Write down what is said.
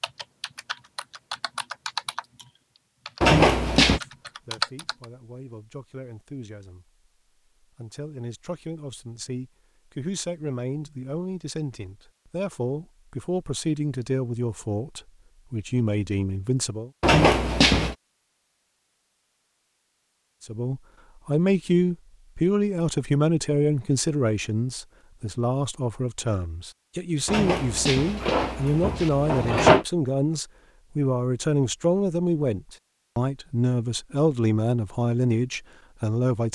their feet by that wave of jocular enthusiasm, until in his truculent obstinacy Cahusac remained the only dissentient. Therefore, before proceeding to deal with your fort, which you may deem invincible, I make you, purely out of humanitarian considerations, this last offer of terms. Yet you've seen what you've seen, and you'll not deny that in ships and guns we are returning stronger than we went. Light, nervous, elderly man of high lineage and low vitality.